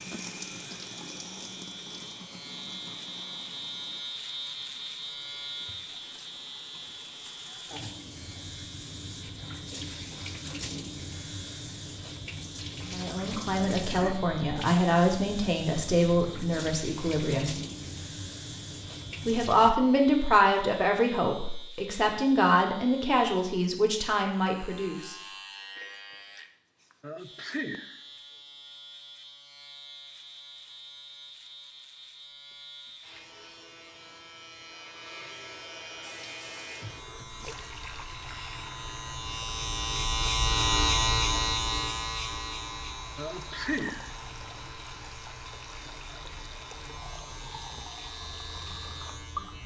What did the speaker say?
In my own climate of California, I had always maintained a stable nervous equilibrium. We have often been deprived of every hope, except in God and the casualties which time might produce.